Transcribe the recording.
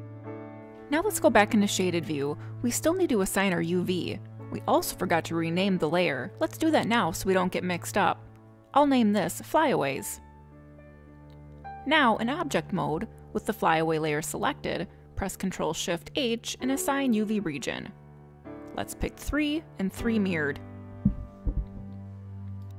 Now let's go back into shaded view. We still need to assign our UV. We also forgot to rename the layer. Let's do that now so we don't get mixed up. I'll name this Flyaways. Now in object mode, with the flyaway layer selected, press Ctrl-Shift-H and assign UV region. Let's pick 3 and 3 mirrored.